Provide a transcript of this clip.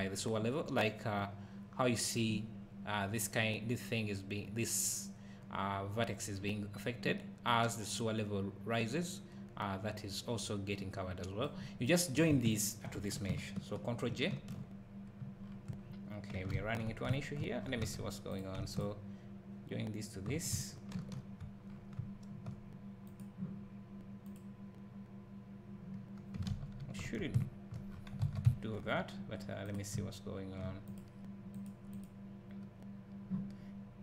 this over level, like how you see this thing is being, this vertex is being affected as the SOA level rises. That is also getting covered as well. You just join these to this mesh. So Ctrl J. Okay, we are running into an issue here. Let me see what's going on. So join this to this. I shouldn't do that, but let me see what's going on.